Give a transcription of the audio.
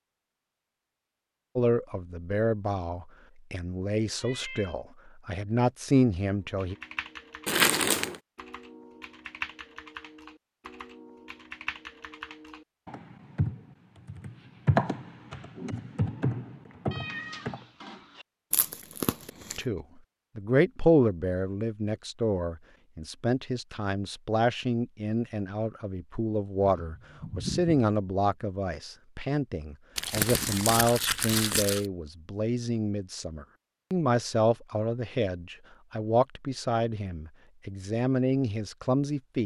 color of the bare bough and lay so still. I had not seen him till he... The great polar bear lived next door and spent his time splashing in and out of a pool of water or sitting on a block of ice, panting as if the mild spring day was blazing midsummer. Taking myself out of the hedge, I walked beside him, examining his clumsy feet